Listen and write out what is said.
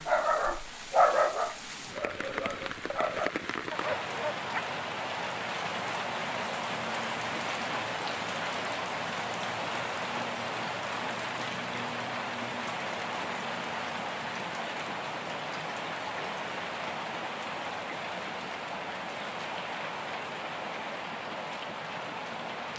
(no speech)